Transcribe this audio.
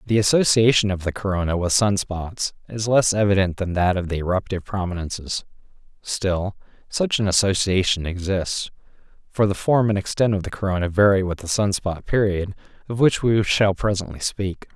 The association of the corona with sunspots is less evident than that of the eruptive prominences. Still, such an association exists, for the form and extent of the corona vary with the sunspot period, of which we shall presently speak.